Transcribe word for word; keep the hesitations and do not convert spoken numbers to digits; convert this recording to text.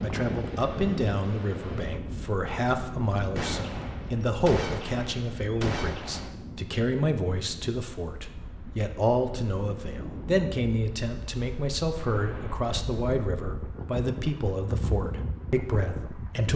I traveled up and down the riverbank for half a mile or so, in the hope of catching a favorable breeze to carry my voice to the fort, yet all to no avail. Then came the attempt to make myself heard across the wide river by the people of the fort. Take breath